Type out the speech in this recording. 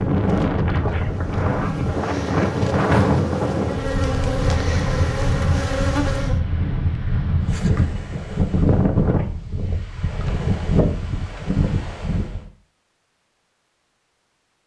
(no speech)